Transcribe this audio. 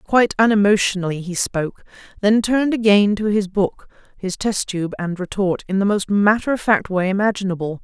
Quite unemotionally he spoke, then turned again to his book, his test tube and retort in the most matter-of-fact way imaginable.